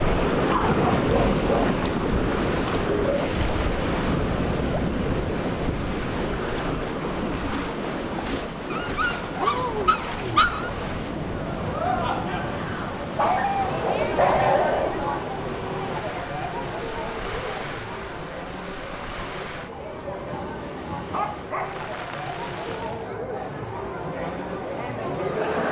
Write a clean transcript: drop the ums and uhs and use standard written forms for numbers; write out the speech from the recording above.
(no speech)